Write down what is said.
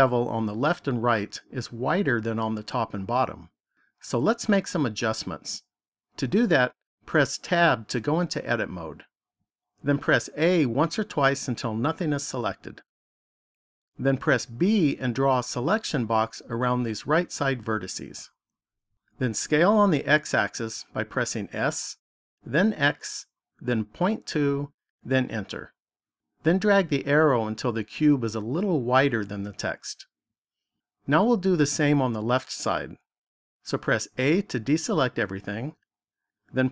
bevel on the left and right is wider than on the top and bottom. So let's make some adjustments. To do that, press Tab to go into edit mode. Then press A once or twice until nothing is selected. Then press B and draw a selection box around these right side vertices. Then scale on the x-axis by pressing S, then X, then point to, then Enter. Then drag the arrow until the cube is a little wider than the text. Now we'll do the same on the left side. So press A to deselect everything, then